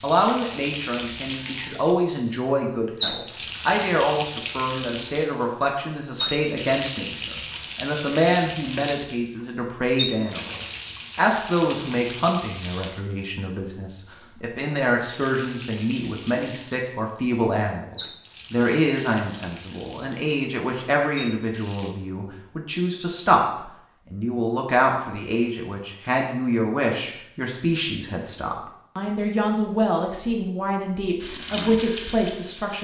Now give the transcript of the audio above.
Allowing nature and fancy should always enjoy good health. I dare almost affirm that a state of reflection is a state against nature, and that the man who meditates is a depraved animal. Ask those who make hunting their recreation or business, if in their excursions they meet with many sick or feeble animals. There is, I am sensible, an age at which every individual of you would choose to stop, and you will look out for the age at which, had you your wish, your species had stopped. There yawns a well exceeding wide and deep, of which its place the structure